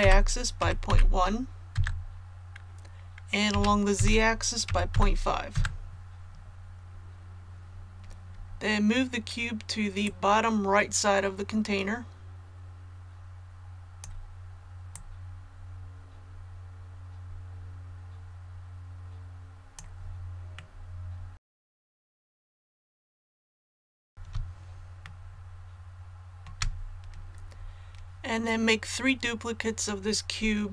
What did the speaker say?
axis by 0.1 and along the z-axis by 0.5. Then move the cube to the bottom right side of the container. And then make 3 duplicates of this cube